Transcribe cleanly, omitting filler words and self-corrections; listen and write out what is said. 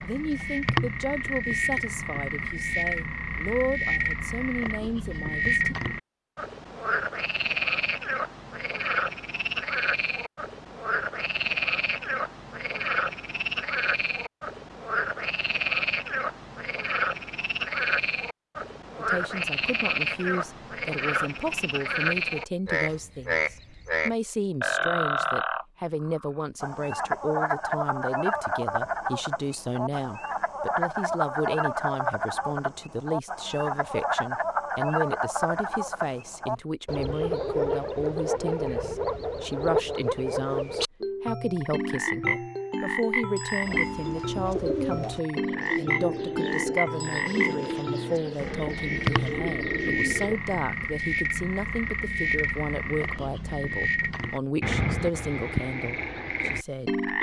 Then you think the judge will be satisfied if you say, Lord, I had so many names in my visiting... I could not refuse, that it was impossible for me to attend to those things. It may seem strange that, having never once embraced her all the time they lived together, he should do so now, but Letty's love would any time have responded to the least show of affection, and when at the sight of his face, into which memory had called up all his tenderness, she rushed into his arms, how could he help kissing her? Before he returned with him, the child had come to, and the doctor could discover no injury from the fall they told him he had had. It was so dark that he could see nothing but the figure of one at work by a table, on which stood a single candle. She said,